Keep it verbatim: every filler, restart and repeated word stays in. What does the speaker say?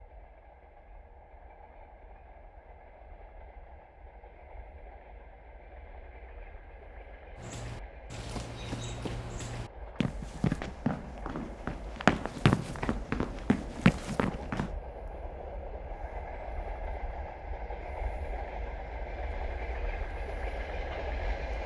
(no speech)